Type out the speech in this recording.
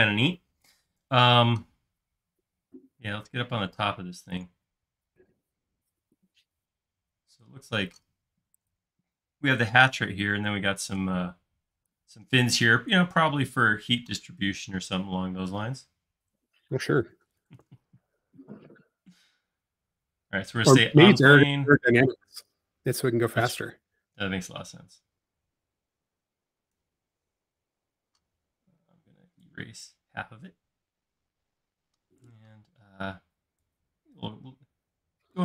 of neat. Yeah, let's get up on the top of this thing. So it looks like we have the hatch right here, and then we got some fins here, you know, probably for heat distribution or something along those lines. Oh, sure. All right, so we're going to stay on plane. Aerodynamics. That's so we can go faster. That makes a lot of sense. I'm going to erase half of it. And we'll